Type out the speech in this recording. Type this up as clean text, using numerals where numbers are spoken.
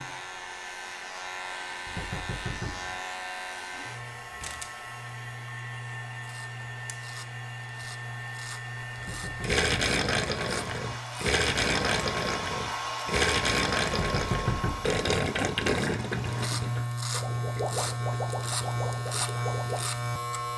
(no speech)